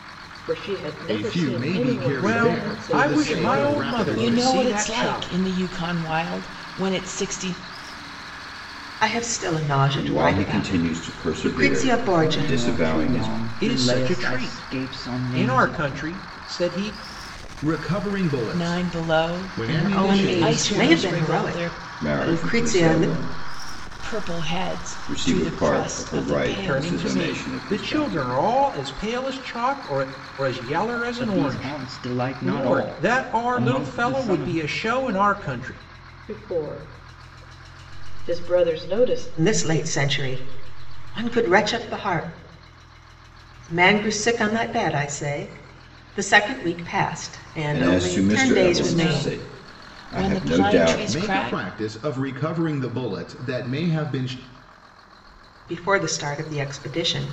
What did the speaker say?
A few may be carried there. I wish my old mother would see that. You know what it's like in the Yukon wild when it's 60. I have still a nausea to write about. While he continues to persevere, disavowing his... It is such a treat. In our country, said he, recovering bullets. 9 below. When ice may have been heroic. Lucrezia, purple heads through the crust of the pale. Turning to me, the children are all as pale as chalk or as yeller as an orange. Lord, that our little fellow would be a show in our country. Before his brothers noticed. In this late century, one could retch up the heart. The man grew sick on that bed, I say. The second week passed, and only 10 days remained. I have no doubt. Make a practice of recovering the bullet that may have been... Before the start of the expedition,